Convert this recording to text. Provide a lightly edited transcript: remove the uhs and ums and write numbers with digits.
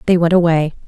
They went away.